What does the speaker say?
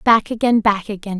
Back again, back again.